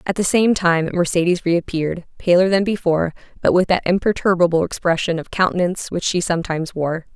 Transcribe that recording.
At the same time, Mercedes reappeared, paler than before, but with that imperturbable expression of countenance which she sometimes wore.